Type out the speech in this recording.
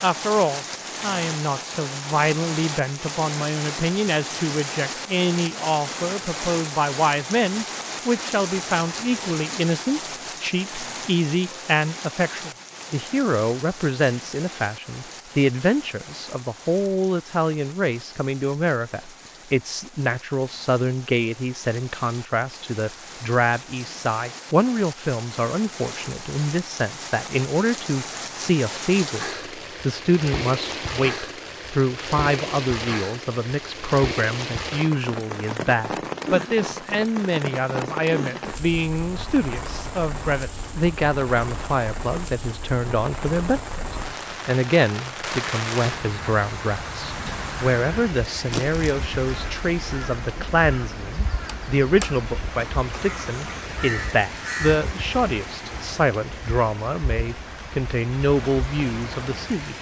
After all, I am not so violently bent upon my own opinion as to reject any offer proposed by wise men, which shall be found equally innocent, cheap, easy, and effectual. The hero represents in a fashion the adventures of the whole Italian race coming to America, its natural southern gaiety set in contrast to the drab East Side. One-reel films are unfortunate in this sense that in order to see a favorite, the student must wait through 5 other reels of a mixed program that usually is bad. But this and many others I omit, being studious of brevity. They gather round the fire plug that is turned on for their benefit, and again become wet as drowned rats. Wherever the scenario shows traces of the Klansmen, the original book by Thomas Dixon, it is bad. The shoddiest silent drama may contain noble views of the sea,